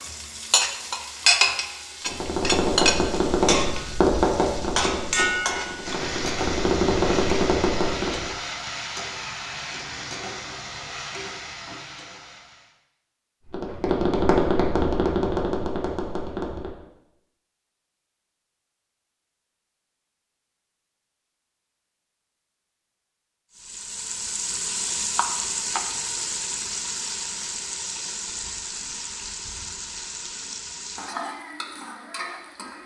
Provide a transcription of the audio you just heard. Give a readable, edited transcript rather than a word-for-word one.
(no speech)